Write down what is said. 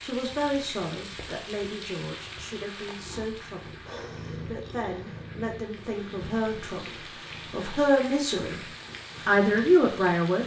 She was very sorry that Lady George should have been so troubled, but then let them think of her trouble, of her misery. Either of you at Briarwood?